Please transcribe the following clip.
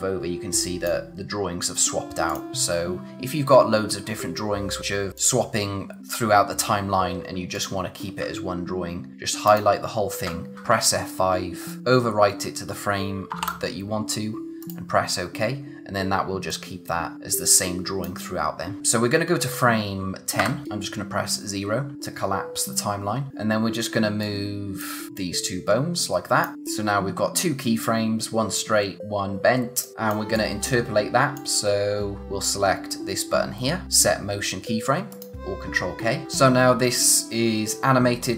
over, you can see that the drawings have swapped out. So if you've got loads of different drawings which are swapping throughout the timeline and you just want to keep it as one drawing, just highlight the whole thing, press F5, overwrite it to the frame that you want to, and press OK. And then that will just keep that as the same drawing throughout them. So we're going to go to frame 10. I'm just going to press 0 to collapse the timeline. And then we're just going to move these 2 bones like that. So now we've got 2 keyframes, one straight, one bent, and we're going to interpolate that. So we'll select this button here, set motion keyframe, or Control K. So now this is animated